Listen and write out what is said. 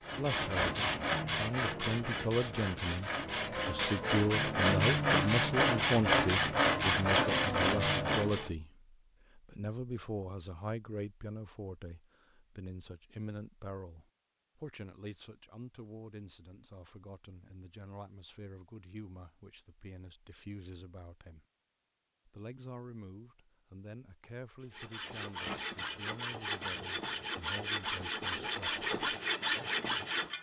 Flush, however, one of candy-colored gentlemen was secure, and the hope of muscle and quantity would make up for the loss of quality. But never before has a high-grade pianoforte been in such imminent peril. Fortunately, such untoward incidents are forgotten in the general atmosphere of good humour which the pianist diffuses about him. The legs are removed, and then a carefully fitted canvas with piano over the body and held in place by straps.